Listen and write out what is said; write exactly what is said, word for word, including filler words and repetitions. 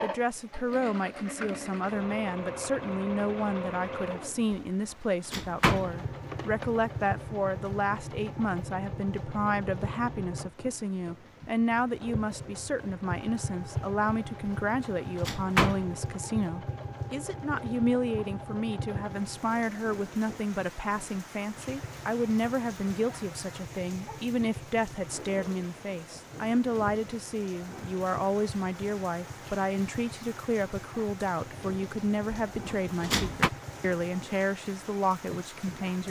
The dress of Perrault might conceal some other man, but certainly no one that I could have seen in this place without horror. Recollect that for the last eight months I have been deprived of the happiness of kissing you, and now that you must be certain of my innocence, allow me to congratulate you upon knowing this Cassino. Is it not humiliating for me to have inspired her with nothing but a passing fancy? I would never have been guilty of such a thing, even if death had stared me in the face. I am delighted to see you. You are always my dear wife, but I entreat you to clear up a cruel doubt, for you could never have betrayed my secret. Dearly, and cherishes the locket which contains your